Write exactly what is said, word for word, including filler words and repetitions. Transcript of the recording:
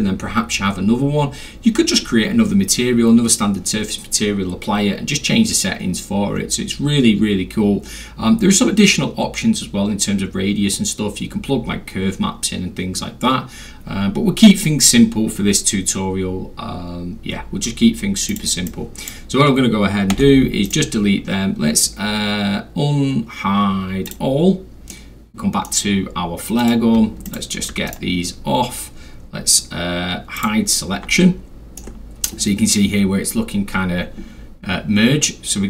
and then perhaps you have another one, you could just create another material, another standard surface material, apply it and just change the settings for it. So it's really, really cool. Um, there are some additional options as well in terms of radius and stuff. You can plug like curve maps in and things like that. Uh, but we'll keep things simple for this tutorial. Um, yeah, we'll just keep things super simple. So what I'm going to go ahead and do is just delete them. Let's uh, unhide all. Come back to our flare gun. Let's just get these off. Let's uh, hide selection. So you can see here where it's looking kind of uh, merge. So we